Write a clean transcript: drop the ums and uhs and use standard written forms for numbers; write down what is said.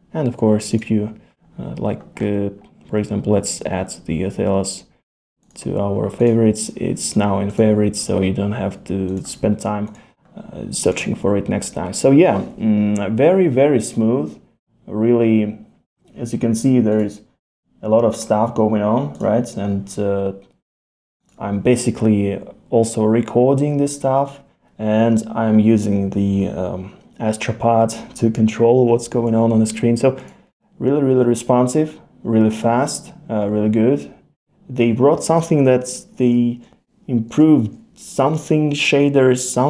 And of course, if you for example, let's add the Athelas to our favorites. It's now in favorites, so you don't have to spend time searching for it next time. So yeah, very, very smooth. Really, as you can see, there is a lot of stuff going on, right? And I'm basically also recording this stuff, and I'm using the Astropod to control what's going on the screen. So really, really responsive, really fast, really good. They brought something that they improved something, shaders,